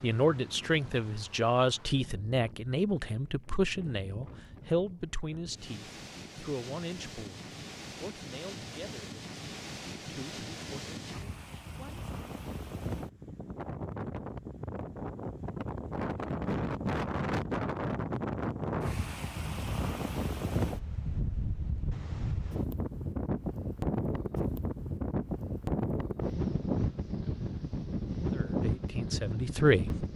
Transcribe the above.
The inordinate strength of his jaws, teeth, and neck enabled him to push a nail held between his teeth through a 1-inch board, once nailed together with 3/4 inch. 3rd, 1873.